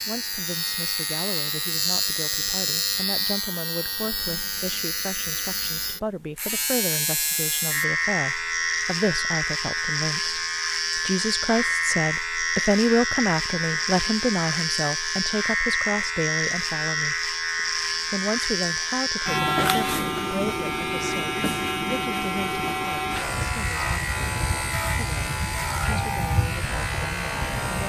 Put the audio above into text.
once convinced Mr. Galloway that he was not the guilty party, and that gentleman would forthwith issue fresh instructions to Butterby for the further investigation of the affair. Of this Arthur felt convinced. Jesus Christ said, "If any will come after me, let him deny himself, and take up his cross daily, and follow me." When once we learn how to take it up carefully and bravely for his sake, looking to him to the heart, Mr. Galloway would like to